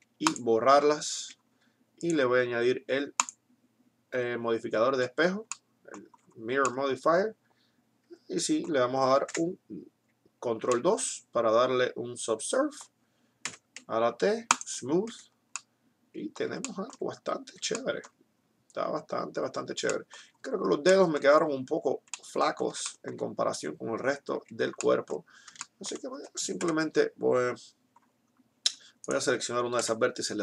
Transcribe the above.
y borrarlas. Y le voy a añadir el modificador de espejo, el Mirror Modifier. Y sí, le vamos a dar un Control 2 para darle un Subsurf a la T, Smooth. Y tenemos algo bastante chévere. Está bastante chévere. Creo que los dedos me quedaron un poco flacos en comparación con el resto del cuerpo. Así que simplemente voy a seleccionar una de esas vértices.